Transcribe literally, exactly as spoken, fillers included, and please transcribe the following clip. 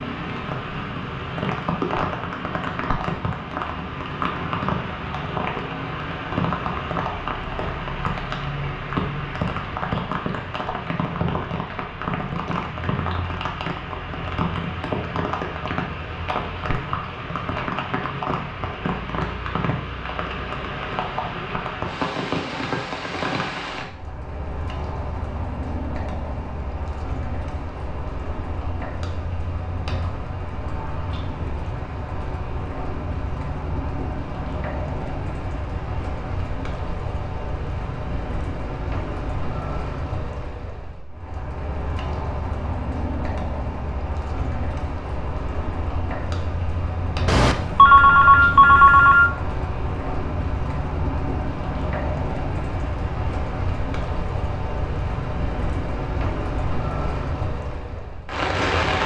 (no speech)